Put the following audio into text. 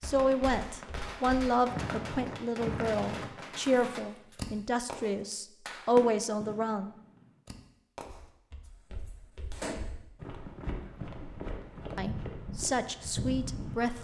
So we went. One loved a quaint little girl, cheerful, industrious, always on the run. Such sweet breath